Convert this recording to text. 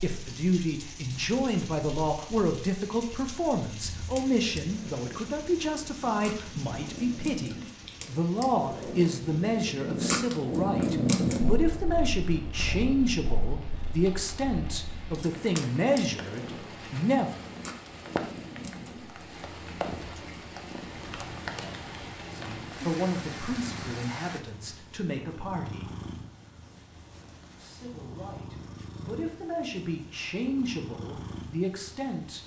If the duty enjoined by the law were of difficult performance, omission, though it could not be justified, might be pitied. The law is the measure of civil right. But if the measure be changeable, the extent of the thing measured never. For one of the principal inhabitants to make a party. Civil right. But if the measure be changeable, the extent